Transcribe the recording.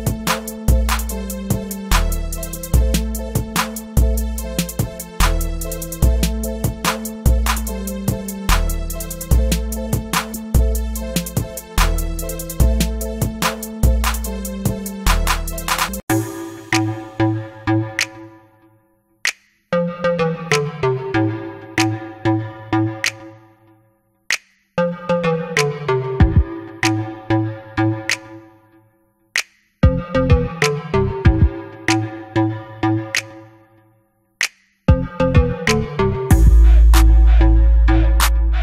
(no speech)